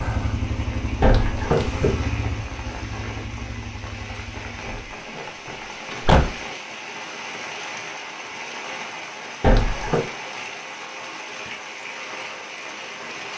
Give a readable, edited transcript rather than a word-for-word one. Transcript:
(no speech)